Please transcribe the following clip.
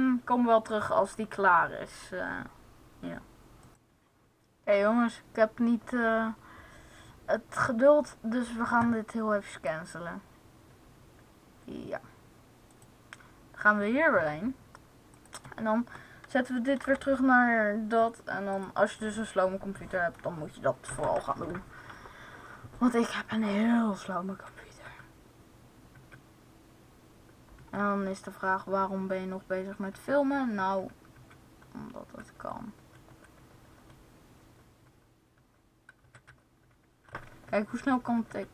Kom wel terug als die klaar is. Ja. Oké, jongens, ik heb niet het geduld, dus we gaan dit heel even cancelen. Ja. Dan gaan we hier weer heen. En dan zetten we dit weer terug naar dat. En dan als je dus een slome computer hebt, dan moet je dat vooral gaan doen. Want ik heb een heel slome computer. En dan is de vraag, waarom ben je nog bezig met filmen? Nou, omdat het kan. Kijk, hoe snel kan het